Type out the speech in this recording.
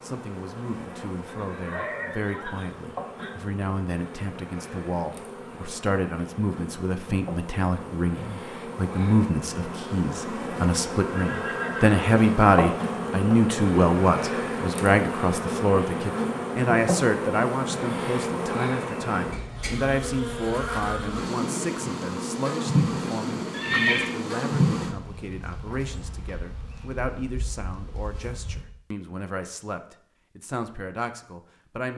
Something was moving to and fro there, very quietly. Every now and then it tapped against the wall, or started on its movements with a faint metallic ringing, like the movements of keys on a split ring. Then a heavy body, I knew too well what, was dragged across the floor of the kitchen. And I assert that I watched them closely time after time, and that I have seen 4 or 5 and at once 6 of them sluggishly performing the most elaborately complicated operations together, without either sound or gesture. Whenever I slept. It sounds paradoxical, but I